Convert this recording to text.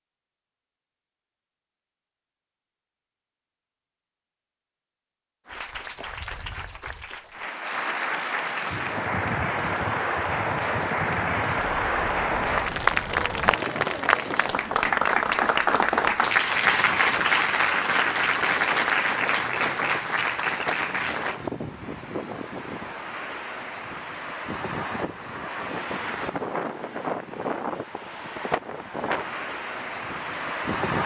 (no speech)